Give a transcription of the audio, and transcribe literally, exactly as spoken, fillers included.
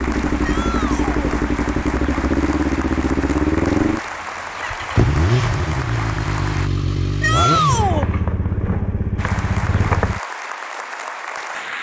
(no speech)